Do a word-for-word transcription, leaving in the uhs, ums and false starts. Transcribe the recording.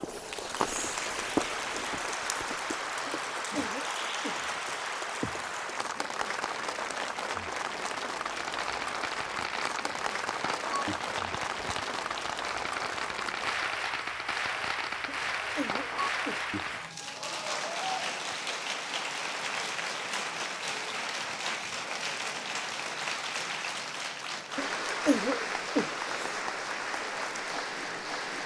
(no speech)